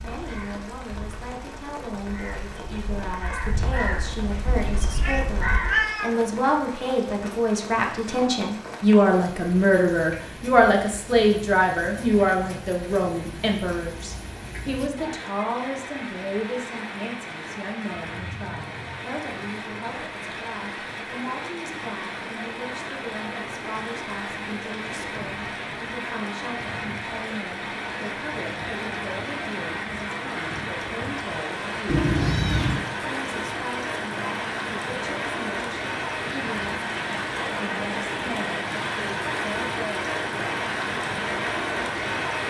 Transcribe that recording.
Many young women was likely Cavalian boys the eager eyes, the tales she had heard as a schoolgirl, and was well repaid by the boy's rapt attention. You are like a murderer. You are like a slave driver. You are like the Roman emperors. He was the tallest and bravest and handsomest young man in the tribe. Nobody could help but surprise. Imagine his pride when he reached the room of his father's house in Georgia Square and could find shelter from the cutting wind. The public could be very dear as his hands were turned toward the view. Francis Christ and God, the riches and rich, even as the best man of the